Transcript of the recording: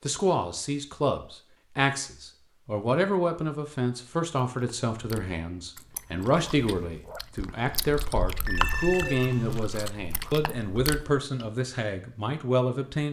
The squaws seized clubs, axes, or whatever weapon of offense first offered itself to their hands, and rushed eagerly to act their part in the cruel game that was at hand. The blood and withered person of this hag might well have obtained